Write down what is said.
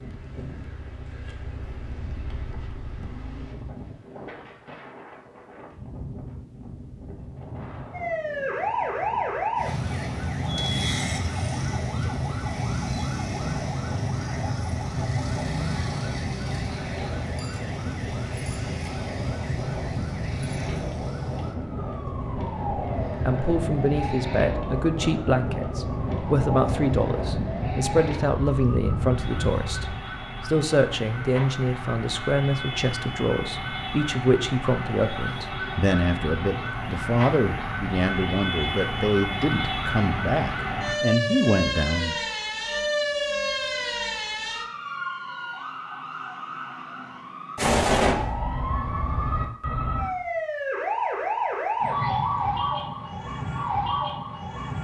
And pulled from beneath his bed a good cheap blanket, worth about $3, and spread it out lovingly in front of the tourist. Still searching, the engineer found a square metal chest of drawers, each of which he promptly opened. Then after a bit, the father began to wonder that they didn't come back, and he went down.